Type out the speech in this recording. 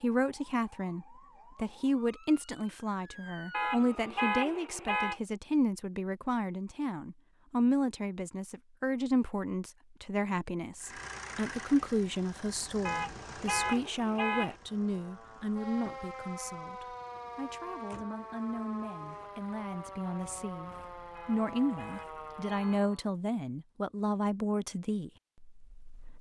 He wrote to Catherine that he would instantly fly to her, only that he daily expected his attendance would be required in town on military business of urgent importance to their happiness. At the conclusion of her story, the Screech Owl wept anew and would not be consoled. I traveled among unknown men in lands beyond the sea, nor England did I know till then what love I bore to thee.